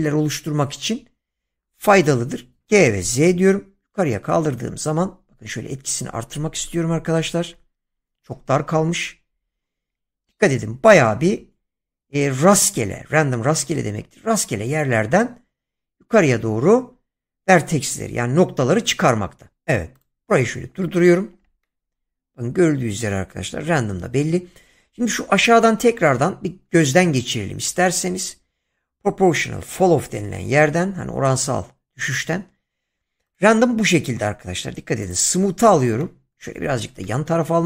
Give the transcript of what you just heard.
oluşturmak için faydalıdır. G ve Z diyorum. Yukarıya kaldırdığım zaman bakın şöyle etkisini artırmak istiyorum arkadaşlar. Çok dar kalmış. Dikkat edin, bayağı bir rastgele, random rastgele demektir. Rastgele yerlerden yukarıya doğru vertexleri yani noktaları çıkarmakta. Evet. Burayı şöyle durduruyorum. Bakın gördüğü üzere arkadaşlar random da belli. Şimdi şu aşağıdan tekrardan bir gözden geçirelim isterseniz. Proportional fall off denilen yerden, hani oransal düşüşten. Random bu şekilde arkadaşlar. Dikkat edin. Smooth'u alıyorum. Şöyle birazcık da yan tarafa almak